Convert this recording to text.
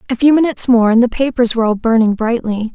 A few minutes more and the papers were all burning brightly.